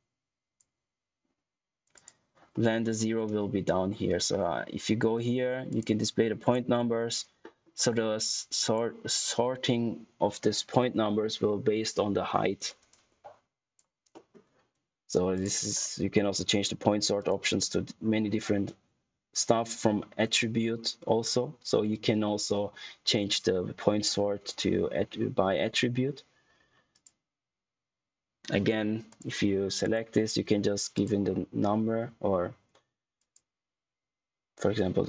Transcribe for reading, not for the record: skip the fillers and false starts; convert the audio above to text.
then the 0 will be down here. So if you go here, you can display the point numbers. So the sorting of these point numbers will be based on the height. So this is, you can also change the point sort options to many different stuff from attribute also. So you can also change the point sort to by attribute. Again, if you select this, you can just give in the number, or for example